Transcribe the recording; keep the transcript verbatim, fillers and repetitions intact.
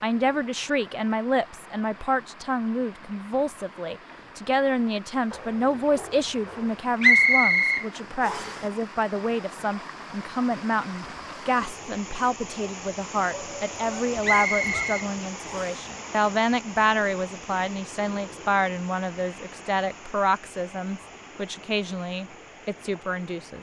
I endeavored to shriek, and my lips and my parched tongue moved convulsively together in the attempt, but no voice issued from the cavernous lungs, which, oppressed as if by the weight of some incumbent mountain, gasped and palpitated with the heart at every elaborate and struggling inspiration. Galvanic battery was applied, and he suddenly expired in one of those ecstatic paroxysms which occasionally it superinduces.